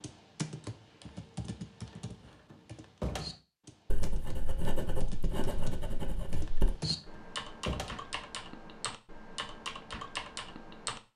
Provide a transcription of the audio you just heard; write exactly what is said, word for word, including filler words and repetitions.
(no speech)